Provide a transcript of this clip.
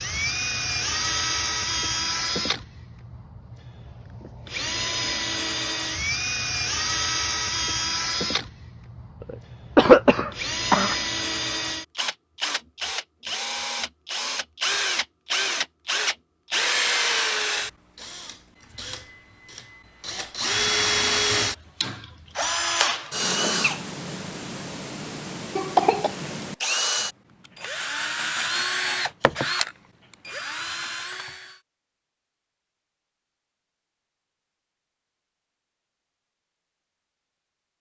(no speech)